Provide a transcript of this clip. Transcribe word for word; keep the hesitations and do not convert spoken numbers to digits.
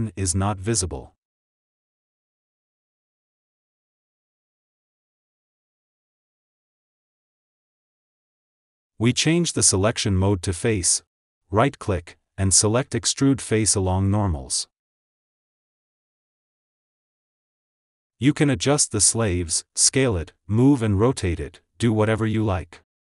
is not visible. We change the selection mode to face, right-click, and select Extrude Face along normals. You can adjust the slaves, scale it, move and rotate it, do whatever you like.